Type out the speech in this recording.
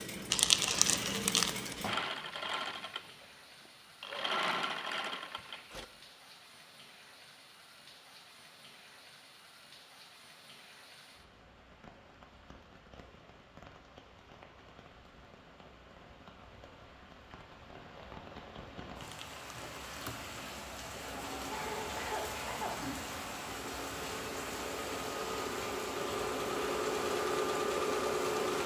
(no speech)